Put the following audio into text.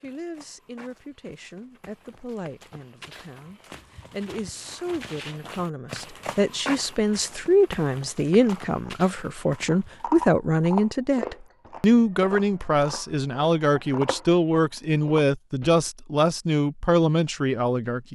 She lives in reputation at the polite end of the town, and is so good an economist that she spends 3 times the income of her fortune without running into debt. New governing press is an oligarchy which still works in with the just less new parliamentary oligarchy.